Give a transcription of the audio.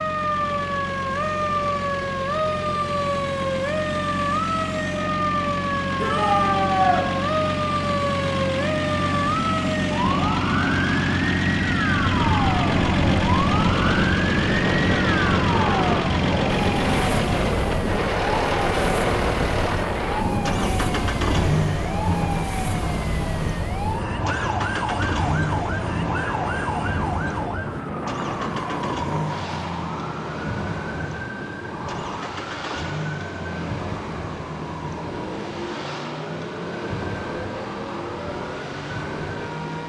(no speech)